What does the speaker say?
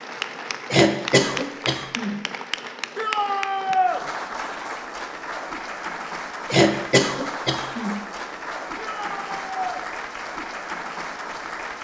(no speech)